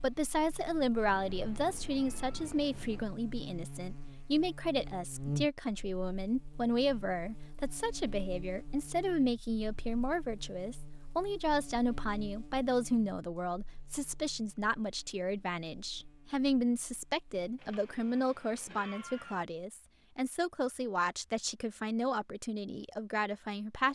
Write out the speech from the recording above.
But besides the illiberality of thus treating such as may frequently be innocent, you may credit us, dear countrywoman, when we aver that such a behavior, instead of making you appear more virtuous, only draws down upon you, by those who know the world, suspicions not much to your advantage. Having been suspected of a criminal correspondence with Claudius, and so closely watched that she could find no opportunity of gratifying her passion